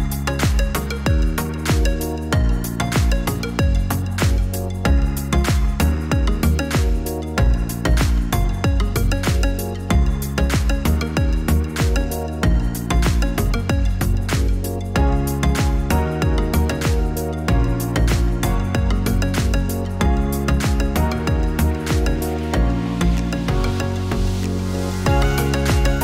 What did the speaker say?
(no speech)